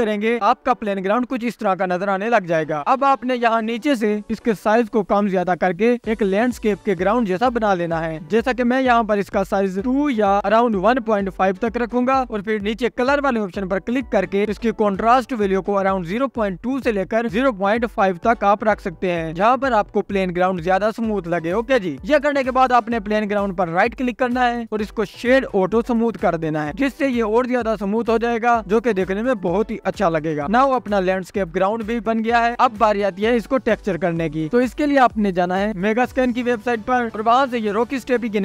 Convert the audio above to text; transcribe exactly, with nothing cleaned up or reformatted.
करेंगे आपका plane ground कुछ इस तरह का नजर आने लग जाएगा। अब आपने यहाँ नीचे से इसके साइज को कम ज्यादा करके एक लैंडस्केप के ग्राउंड जैसा बना लेना है। जैसा कि मैं यहाँ पर इसका साइज टू या अराउंड वन पॉइंट फाइव तक रखूंगा और फिर नीचे कलर वाले ऑप्शन पर क्लिक करके इसकी कॉन्ट्रास्ट वैल्यू को अराउंड ज़ीरो पॉइंट टू से लेकर ज़ीरो पॉइंट फाइव तक आप रख सकते हैं, जहाँ पर आपको प्लेन ग्राउंड ज्यादा स्मूथ लगे। ओके जी, यह करने के बाद आपने प्लेन ग्राउंड पर राइट क्लिक करना है और इसको शेड ऑटो स्मूथ कर देना है, जिससे ये और ज्यादा स्मूथ हो जाएगा, जो कि देखने में बहुत ही अच्छा लगेगा। नाउ अपना लैंडस्केप ग्राउंड भी बन गया है। अब बारी आती है इसको टेक्सचर करने की। तो इसके लिए आपने जाना है मेगा स्कैन की वेबसाइट पर और वहाँ से ये रॉकी स्टेपी